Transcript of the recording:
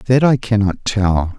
That I cannot tell.